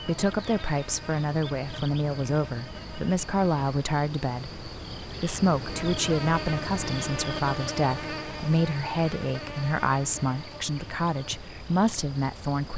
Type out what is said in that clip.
They took up their pipes for another whiff when the meal was over, but Miss Carlyle retired to bed. The smoke, to which she had not been accustomed since her father's death, had made her head ache and her eyes smart, and the cottage must have met Thorn